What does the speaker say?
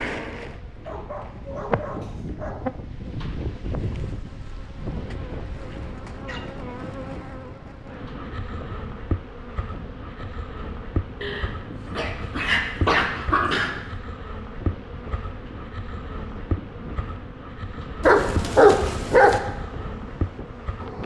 (no speech)